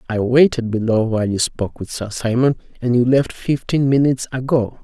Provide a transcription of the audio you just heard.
I waited below while you spoke with Sir Simon, and you left 15 minutes ago.